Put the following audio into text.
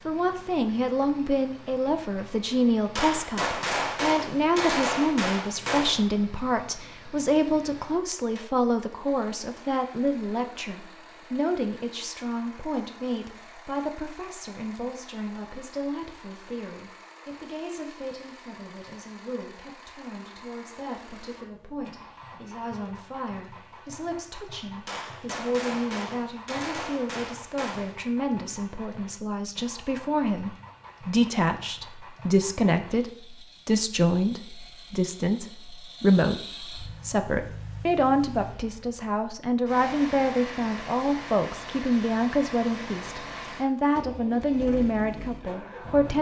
For one thing, he had long been a lover of the genial Prescott, and now that his memory was freshened in part, was able to closely follow the course of that little lecture, noting each strong point made by the professor in bolstering up his delightful theory. If the gaze of Phaeton Featherwit as a rule kept turned towards that particular point, his eyes on fire, his lips twitching, his whole demeanor that of one who feels a discovery of tremendous importance lies just before him. Detached, disconnected, disjoined, distant, remote, separate. They made on to Baptista's house, and arriving there they found all folks keeping Bianca's wedding feast, and that of another newly married couple, who